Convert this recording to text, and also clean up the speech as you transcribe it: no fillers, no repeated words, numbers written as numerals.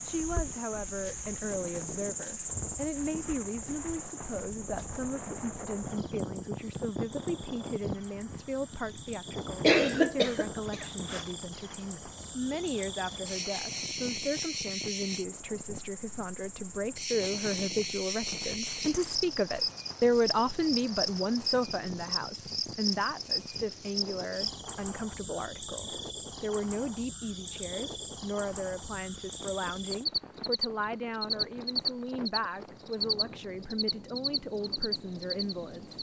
She was, however, an early observer, and it may be reasonably supposed that some of the incidents and feelings which are so vividly painted in the Mansfield Park theatricals were due to her recollections of these entertainments. Many years after her death, some circumstances induced her sister Cassandra to break through her habitual reticence, and to speak of it. There would often be but one sofa in the house, and that a stiff, angular, uncomfortable article. There were no deep easy chairs, nor other appliances for lounging, for to lie down or even to lean back was a luxury permitted only to old persons or invalids.